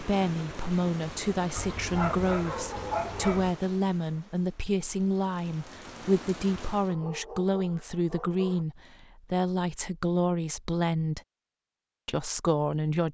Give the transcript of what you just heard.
Bear me, Pomona, to thy citron groves, to where the lemon and the piercing lime, with the deep orange glowing through the green, their lighter glories blend. Your scorn and your